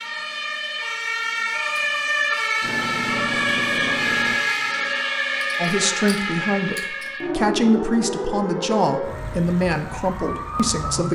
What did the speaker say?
All his strength behind it, catching the priest upon the jaw, and the man crumpled. Precincts of the